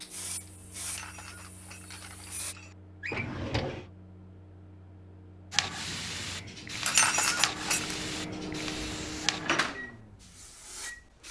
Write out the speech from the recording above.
(no speech)